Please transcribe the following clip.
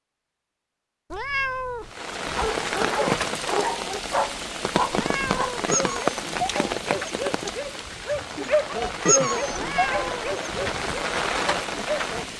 (no speech)